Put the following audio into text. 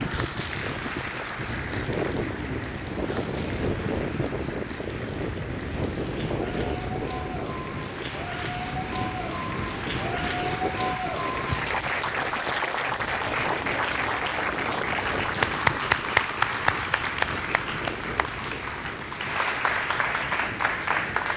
(no speech)